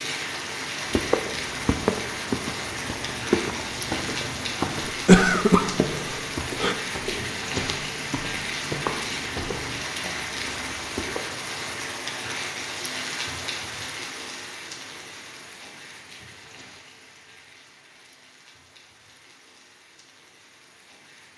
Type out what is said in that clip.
(no speech)